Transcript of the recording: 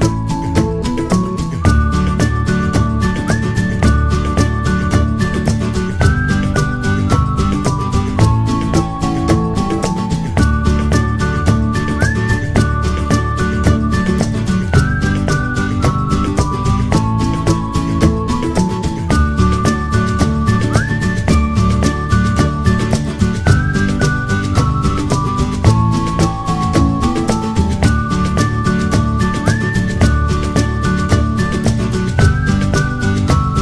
(no speech)